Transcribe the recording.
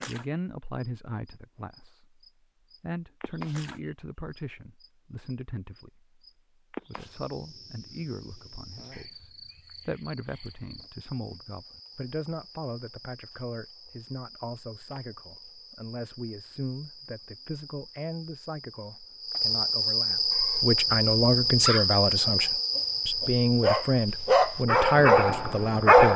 He again applied his eye to the glass, and, turning his ear to the partition, listened attentively, with a subtle and eager look upon his face that might have appertained to some old goblin. But it does not follow that the patch of color is not also psychical, unless we assume that the physical and the psychical cannot overlap, which I no longer consider a valid assumption. Being with a friend when a tire burst with a loud report,